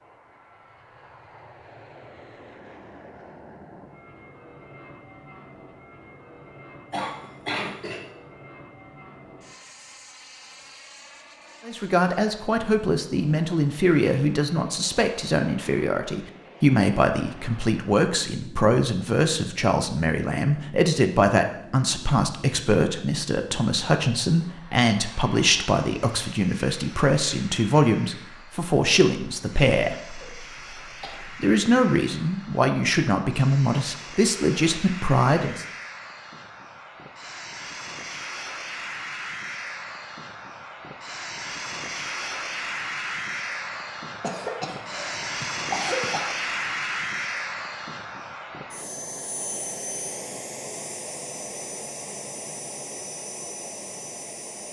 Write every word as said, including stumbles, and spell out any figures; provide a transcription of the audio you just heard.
Regard as quite hopeless the mental inferior who does not suspect his own inferiority. You may buy the complete works in prose and verse of Charles and Mary Lamb, edited by that unsurpassed expert Mister Thomas Hutchinson, and published by the Oxford University Press in two volumes, for four shillings the pair. There is no reason why you should not become a modest. This legitimate pride is